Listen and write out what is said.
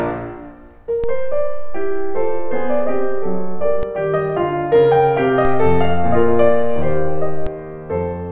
(no speech)